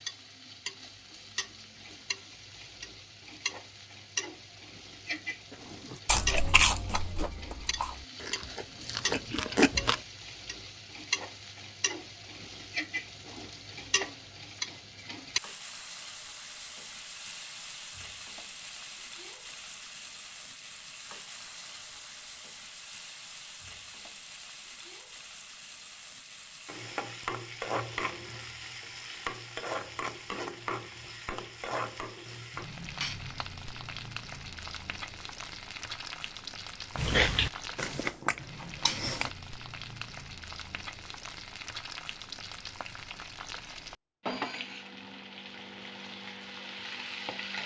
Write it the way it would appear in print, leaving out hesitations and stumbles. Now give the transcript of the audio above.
(no speech)